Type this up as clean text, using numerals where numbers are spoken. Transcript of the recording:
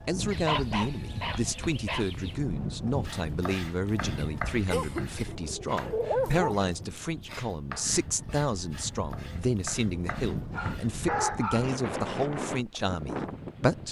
As regarded the enemy, this 23rd Dragoons, not, I believe, originally 350 strong, paralysed a French column 6,000 strong, then ascending the hill, and fixed the gaze of the whole French army. But